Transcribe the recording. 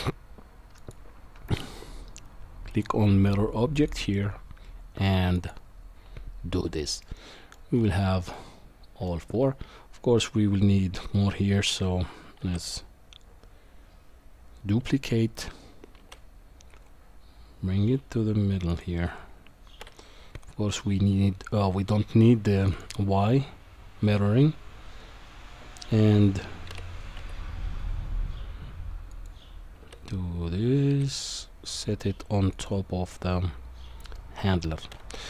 click on mirror object here and do this. We will have all 4. Of course we will need more here, so let's duplicate, bring it to the middle here. Of course we don't need the Y mirroring, and do this, set it on top of the handler.